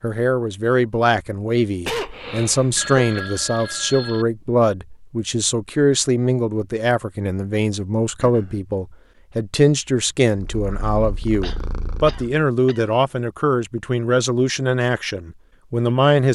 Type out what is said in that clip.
Her hair was very black and wavy, and some strain of the South's chivalric blood, which is so curiously mingled with the African in the veins of most colored people, had tinged her skin to an olive hue. But the interlude that often occurs between resolution and action, when the mind has